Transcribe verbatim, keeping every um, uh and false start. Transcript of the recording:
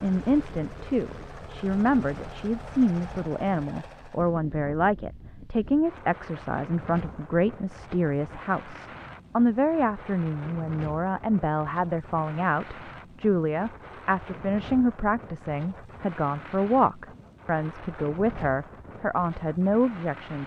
In an instant, too, she remembered that she had seen this little animal, or one very like it, taking its exercise in front of the great mysterious house. On the very afternoon when Nora and Belle had their falling out, Julia, after finishing her practicing, had gone for a walk. Friends could go with her. Her aunt had no objection